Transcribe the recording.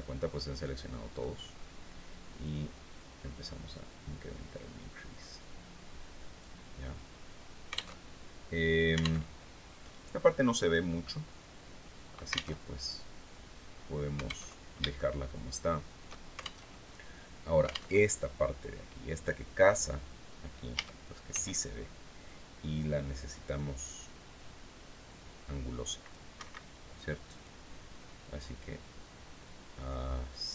cuenta pues he seleccionado todos y empezamos a incrementar el increase. ¿Ya? Esta parte no se ve mucho, así que pues podemos dejarla como está. Ahora esta parte de aquí, esta que casa aquí, pues que sí se ve y la necesitamos angulosa, ¿cierto? Así que